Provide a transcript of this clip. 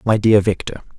My dear Victor,